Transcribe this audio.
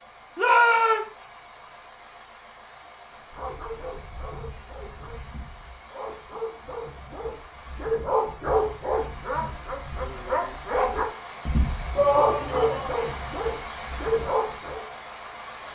(no speech)